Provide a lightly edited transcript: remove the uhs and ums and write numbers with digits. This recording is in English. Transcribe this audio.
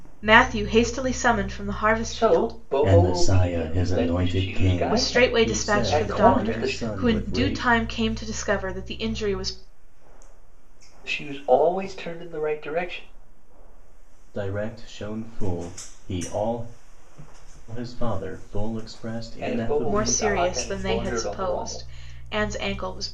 Matthew, hastily summoned from the harvest field, and Messiah, his anointed king, was straightway dispatched for the doctors, who in due time came to discover that the injury was... She was always turned in the right direction. Direct, shown full, he all his father, full expressed, ineffable, more serious than they had supposed. Anne's ankle was